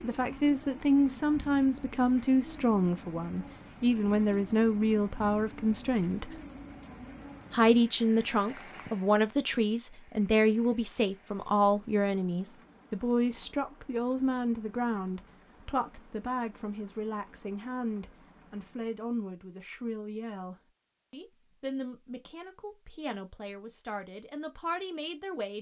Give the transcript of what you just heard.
The fact is that things sometimes become too strong for one, even when there is no real power of constraint. Hide each in the trunk of one of the trees, and there you will be safe from all your enemies." The boy struck the old man to the ground, plucked the bag from his relaxing hand, and fled onward with a shrill yell. Then the mechanical piano player was started, and the party made their way